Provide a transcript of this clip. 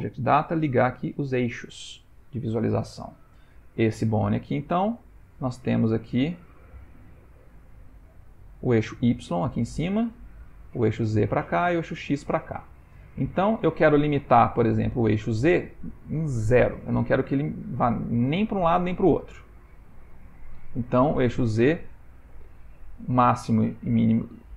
Object Data, ligar aqui os eixos de visualização. Esse bone aqui, então, nós temos aqui o eixo Y aqui em cima, o eixo Z para cá e o eixo X para cá. Então, eu quero limitar, por exemplo, o eixo Z em 0. Eu não quero que ele vá nem para um lado nem para o outro. Então, o eixo Z, máximo e mínimo